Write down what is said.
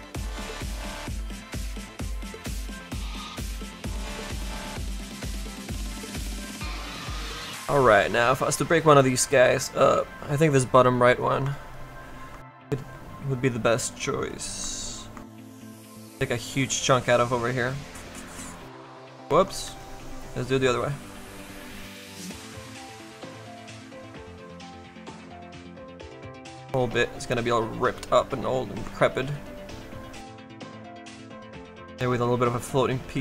Alright, now if I was to break one of these guys up, I think this bottom right one would be the best choice. Take a huge chunk out of over here. Whoops. Let's do it the other way. The whole bit is gonna be all ripped up and old and decrepit. Maybe with a little bit of a floating piece.